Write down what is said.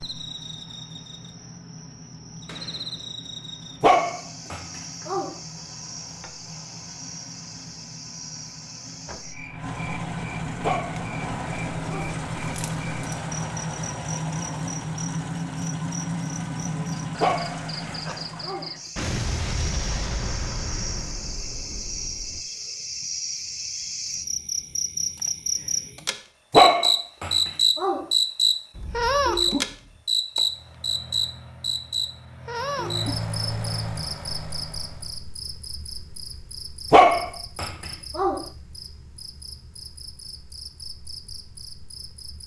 (no speech)